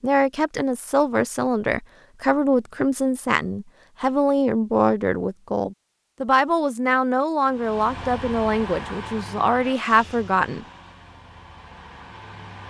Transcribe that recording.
They are kept in a silver cylinder, covered with crimson satin, heavily embroidered with gold. The Bible was now no longer locked up in a language which was already half forgotten.